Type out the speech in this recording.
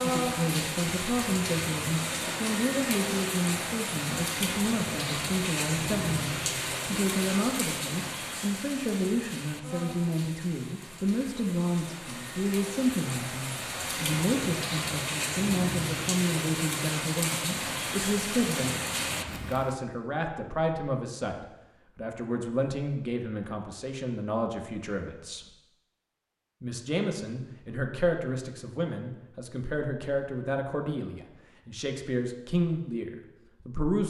It is a remarkable case. In the French Revolution of 1792, the most advanced country was synchronizing. The latest construction out of the common waiting it was spread back. The goddess in her wrath deprived him of his sight, but afterwards relenting, gave him in compensation the knowledge of future events. Miss Jameson, in her Characteristics of Women, has compared her character with that of Cordelia in Shakespeare's King Lear. The perusal